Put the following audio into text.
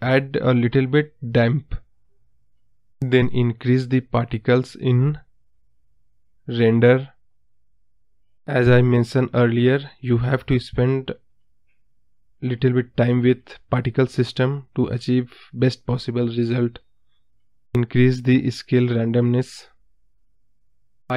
add a little bit damp. Then increase the particles in render. As I mentioned earlier, you have to spend little bit time with particle system to achieve best possible result. Increase the scale randomness.